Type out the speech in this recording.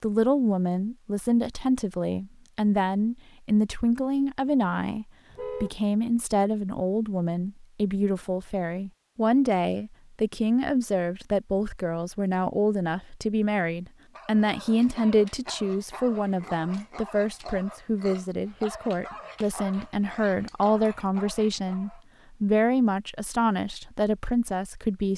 The little woman listened attentively, and then, in the twinkling of an eye, became, instead of an old woman, a beautiful fairy. One day, the king observed that both girls were now old enough to be married, and that he intended to choose for one of them the first prince who visited his court, listened, and heard all their conversation, very much astonished that a princess could be